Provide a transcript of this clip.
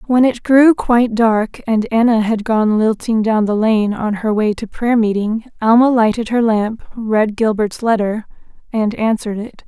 When it grew quite dark and Anna had gone lilting down the lane on her way to prayer meeting, Alma lighted her lamp, read Gilbert's letter, and answered it.